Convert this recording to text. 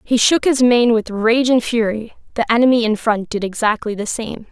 He shook his mane with rage and fury. The enemy in front did exactly the same.